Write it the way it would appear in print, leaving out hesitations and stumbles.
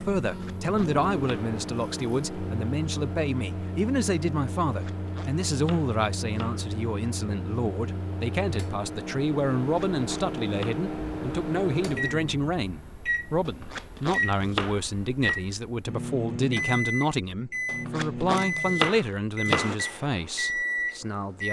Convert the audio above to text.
Further, tell him that I will administer Locksley Woods, and the men shall obey me, even as they did my father. And this is all that I say in answer to your insolent lord." They cantered past the tree wherein Robin and Stuteley lay hidden, and took no heed of the drenching rain. Robin, not knowing the worse indignities that were to befall did he come to Nottingham, for reply flung the letter into the messenger's face. Snarled the